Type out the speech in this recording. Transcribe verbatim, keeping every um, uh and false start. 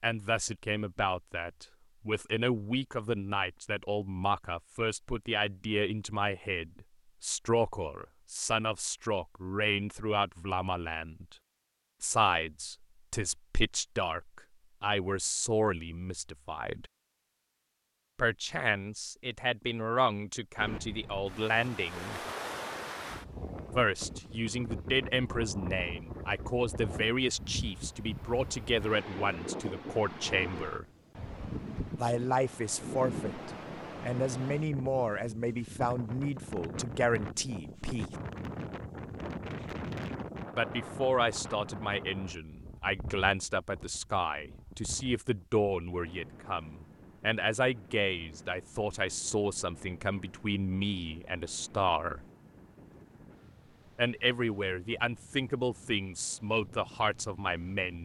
And thus it came about that, within a week of the night that old Maka first put the idea into my head, Strokor, son of Strok, reigned throughout Vlamaland. Besides, 'tis pitch dark. I were sorely mystified. Perchance it had been wrong to come to the old landing. First, using the dead emperor's name, I caused the various chiefs to be brought together at once to the court chamber. Thy life is forfeit, and as many more as may be found needful to guarantee peace. But before I started my engine, I glanced up at the sky to see if the dawn were yet come, and as I gazed, I thought I saw something come between me and a star. And everywhere the unthinkable things smote the hearts of my men